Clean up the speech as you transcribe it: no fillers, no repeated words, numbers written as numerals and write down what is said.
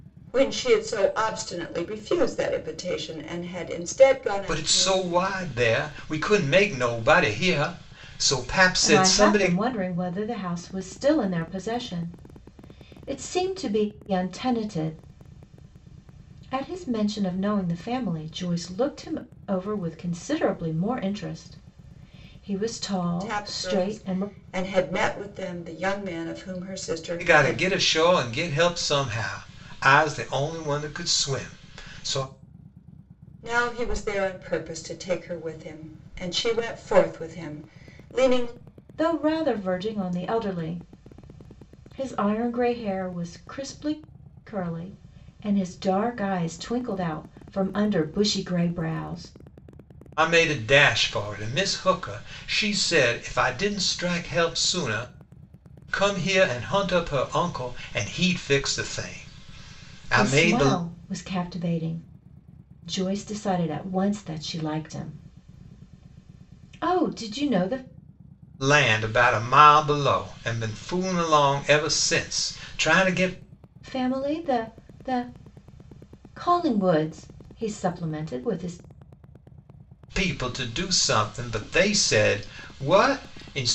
when she had so obstinately refused that invitation and had instead gone out. But it's so wide there, we couldn't make nobody here. So Pap said somebody... I have been wondering whether the house was still in their possession. It seemed to be untenanted. At his mention of knowing the family, Joyce looked him over with considerably more interest. He was tall, straight, and had met with them the young man of whom her sister... You gotta get ashore and get help somehow. I was the only one that could swim, so... Now he was there on purpose to take her with him, and she went forth with him, leaning, though rather verging on the elderly. His iron-gray hair was crisply curly, and his dark eyes twinkled out from under bushy gray brows. I made a dash for it, and Miss Hooker, she said if I didn't strike help sooner, come here and hunt up her uncle, and he'd fix the thing. His smile was captivating. Joyce decided at once that she liked him. Oh, did you know the land about a mile below, and been fooling along ever since, trying to get... Family, the Collingwoods, he supplemented with his... people to do something, but they said, what?